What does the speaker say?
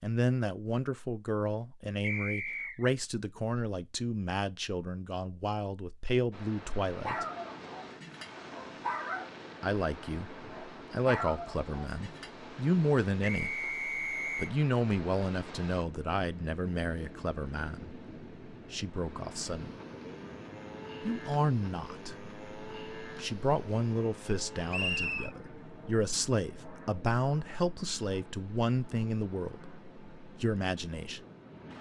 And then that wonderful girl and Amory race to the corner like two mad children gone wild with pale blue twilight. I like you. I like all clever men. You more than any. But you know me well enough to know that I'd never marry a clever man. She broke off suddenly. You are not. She brought one little fist down onto the other. You're a slave. A bound, helpless slave to one thing in the world. Your imagination.